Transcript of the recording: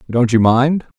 Don't you mind?